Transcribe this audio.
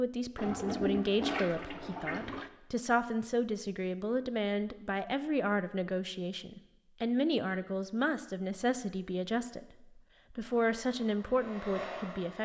What these princes would engage Philip, he thought, to soften so disagreeable a demand by every art of negotiation, and many articles must of necessity be adjusted, before such an important point could be effected.